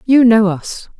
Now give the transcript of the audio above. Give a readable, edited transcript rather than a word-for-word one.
You know us.